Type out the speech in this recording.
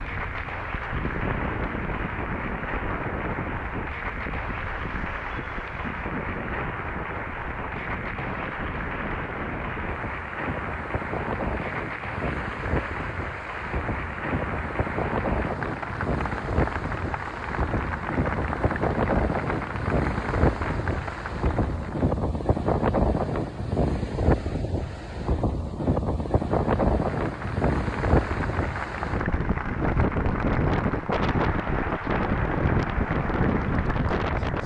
(no speech)